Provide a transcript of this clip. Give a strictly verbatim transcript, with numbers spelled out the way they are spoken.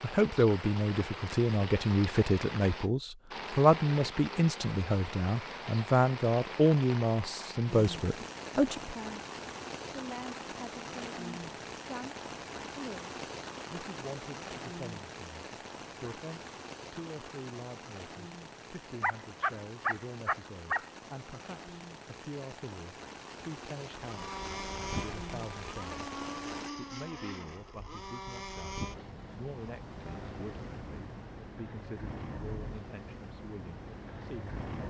I hope there will be no difficulty in our getting refitted at Naples. Culloden must be instantly hove down, and Vanguard all new masts and bowsprit. Oh, Japan. The land has a golden sun. This is wanted to defend the defence, two or three large mortars, fifteen hundred shells with all necessary, and perhaps a few artillery, two ten-inch howitzers with a thousand shells. It may be war, but it is not done, nor in equity would be considered war on the intention of Sir William. See